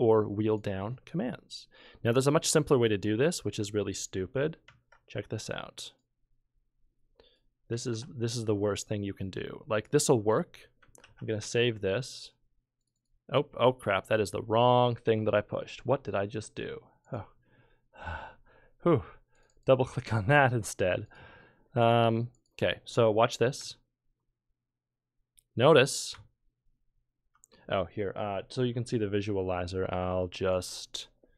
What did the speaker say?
or wheel down commands. Now there's a much simpler way to do this, which is really stupid. Check this out. This is the worst thing you can do. Like, this will work. I'm gonna save this. Oh crap, that is the wrong thing that I pushed. What did I just do? Oh. Whew. Double click on that instead. Okay, so watch this. Notice. Oh, here. So you can see the visualizer. I'll just